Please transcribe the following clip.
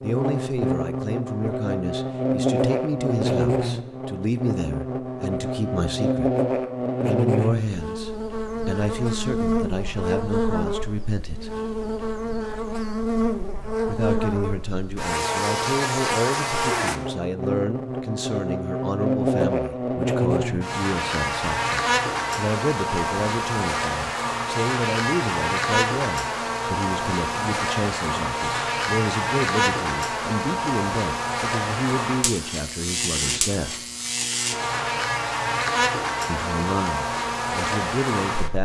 The only favor I claim from your kindness is to take me to his house, to leave me there, and to keep my secret. I'm in your hands, and I feel certain that I shall have no cause to repent it. Without giving her time to answer, I told her all the particulars I had learned concerning her honorable family, which caused her real satisfaction. When I read the paper, I returned it to her, saying that I knew the writer quite well, that he was connected with the Chancellor's office, where he was a great libertine and deeply in debt because he would be rich after his mother's death. He lied, and to have given out the bad